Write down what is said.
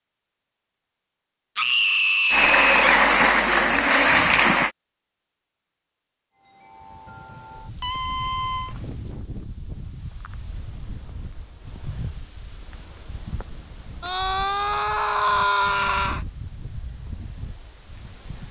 (no speech)